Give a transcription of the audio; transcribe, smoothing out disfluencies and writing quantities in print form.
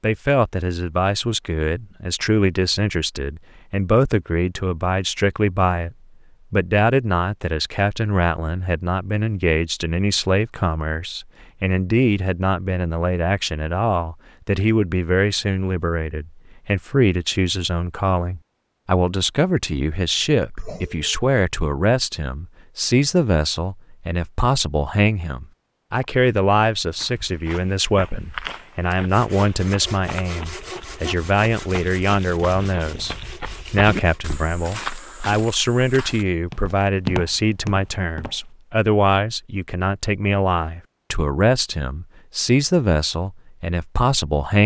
They felt that his advice was good, as truly disinterested, and both agreed to abide strictly by it, but doubted not that as Captain Rattlin had not been engaged in any slave commerce, and indeed had not been in the late action at all, that he would be very soon liberated, and free to choose his own calling. "I will discover to you his ship, if you swear to arrest him, seize the vessel, and if possible hang him. I carry the lives of 6 of you in this weapon, and I am not one to miss my aim, as your valiant leader yonder well knows. Now, Captain Bramble, I will surrender to you, provided you accede to my terms. Otherwise, you cannot take me alive. To arrest him, seize the vessel, and if possible hang